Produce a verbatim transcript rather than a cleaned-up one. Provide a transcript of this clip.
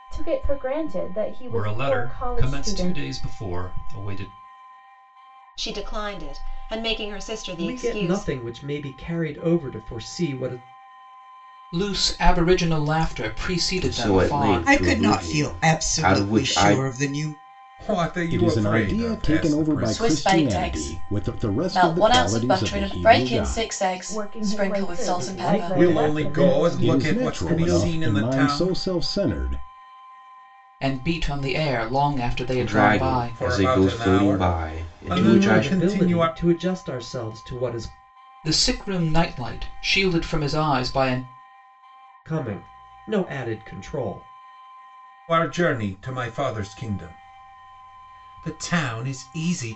took it for granted that he was where a letter, commenced student. two days before, awaited. She declined it, and making her sister the we excuse. We get nothing which may be carried over to foresee what a... Loose aboriginal laughter preceded so them far. I could not feel absolutely sure I... of the new... Oh, I think you it is an idea taken over by Swiss Christianity with the, the rest Melt of the one ounce of butter and break in six eggs, sprinkle with salt and pepper. We'll only go and look at what's to be seen in the town. So self-centered. And beat on the air long after they had drawn by. As they go floating by, into which I continue to adjust ourselves to what is... The sick-room nightlight, shielded from his eyes by an... Coming, no added control. Our journey to my father's kingdom. The town is easy